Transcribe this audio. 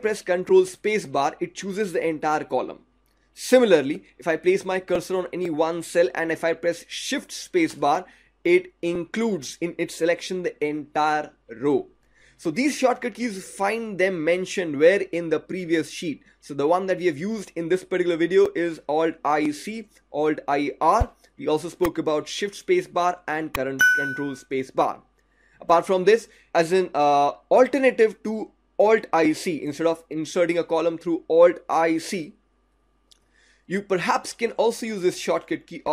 press Ctrl space bar, it chooses the entire column. Similarly, if I place my cursor on any one cell and if I press Shift space bar, it includes in its selection the entire row. So these shortcut keys, find them mentioned where in the previous sheet. So the one that we have used in this particular video is Alt-IC, Alt-IR. We also spoke about Shift space bar and Control space bar. Apart from this, as an alternative to Alt-IC, instead of inserting a column through Alt-IC, you perhaps can also use this shortcut key